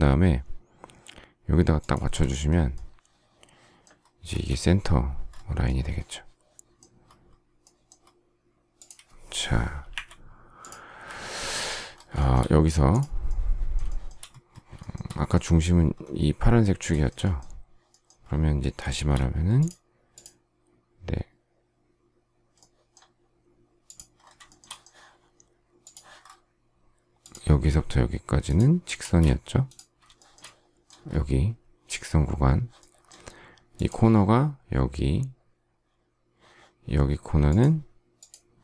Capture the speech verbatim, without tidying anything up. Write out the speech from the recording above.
그 다음에 여기다가 딱 맞춰주시면 이제 이게 센터 라인이 되겠죠. 자, 어, 여기서 아까 중심은 이 파란색 축이었죠. 그러면 이제 다시 말하면은 네, 여기서부터 여기까지는 직선이었죠. 여기 직선 구간, 이 코너가 여기, 여기 코너는